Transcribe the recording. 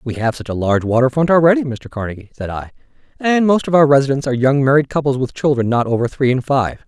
"We have such a large waterfront already, Mr. Carnegie," said I, "and most of our residents are young married couples with children not over 3 and 5.